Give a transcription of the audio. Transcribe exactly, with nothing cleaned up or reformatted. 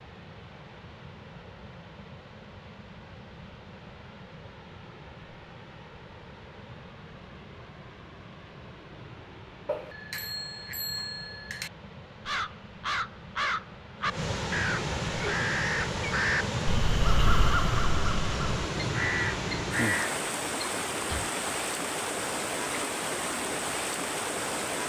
(no speech)